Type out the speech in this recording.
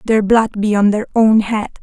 their blood be on their own head.